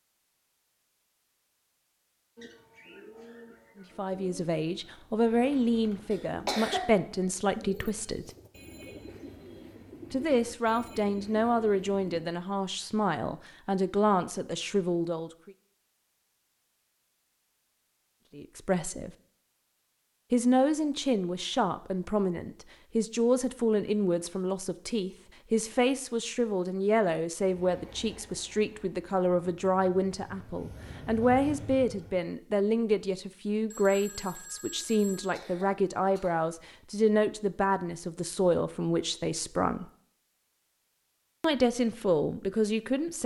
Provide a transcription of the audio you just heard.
5 years of age, of a very lean figure, much bent and slightly twisted. To this Ralph deigned no other rejoinder than a harsh smile and a glance at the shrivelled old creature. Expressive. His nose and chin were sharp and prominent, his jaws had fallen inwards from loss of teeth, his face was shrivelled and yellow save where the cheeks were streaked with the colour of a dry winter apple, and where his beard had been there lingered yet a few grey tufts which seemed, like the ragged eyebrows, to denote the badness of the soil from which they sprung. My debt in full, because you couldn't say